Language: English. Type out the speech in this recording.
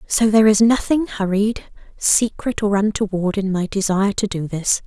So there is nothing hurried, secret or untoward in my desire to do this.